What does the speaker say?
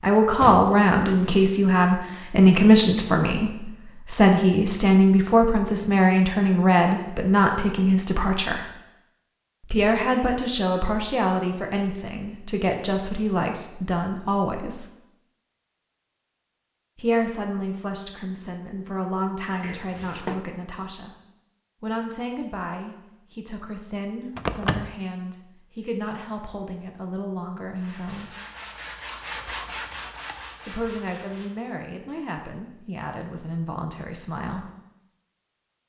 I will call round in case you have any commissions for me," said he, standing before Princess Mary and turning red, but not taking his departure. Pierre had but to show a partiality for anything to get just what he liked done always. Pierre suddenly flushed crimson and for a long time tried not to look at Natásha. When on saying goodbye he took her thin, slender hand, he could not help holding it a little longer in his own. "Supposing I suddenly marry, it might happen," he added with an involuntary smile.